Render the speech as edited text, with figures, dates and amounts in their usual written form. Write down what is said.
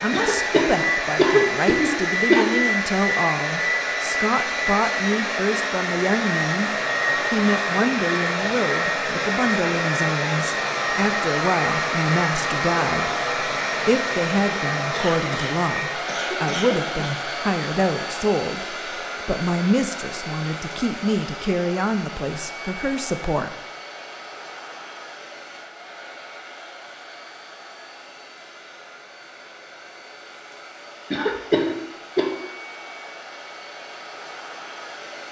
I'm a scuba Viking, right? To the beginning and tell all. Scott bought me first from a young man he met one day in the road with a bundle in his arms. After a while my master died. If they had gone according to law, I would have been hired out, sold. But my mistress wanted to keep me to carry on the place for her support.